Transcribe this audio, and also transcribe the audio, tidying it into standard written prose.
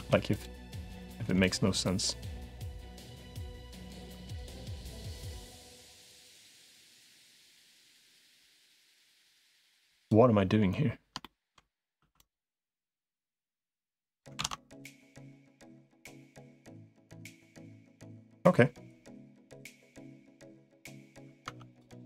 Like if it makes no sense. What am I doing here? Okay.